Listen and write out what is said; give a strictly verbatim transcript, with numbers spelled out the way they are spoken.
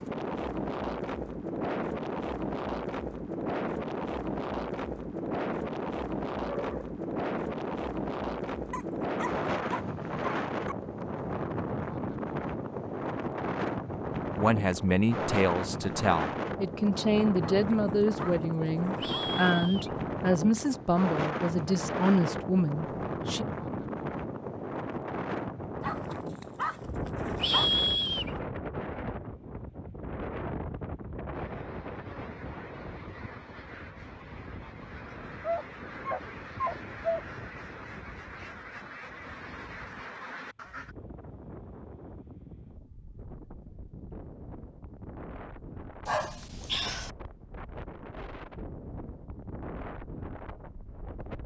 One has many tales to tell. It contained the dead mother's wedding ring, and as Missus Bumble was a dishonest woman, she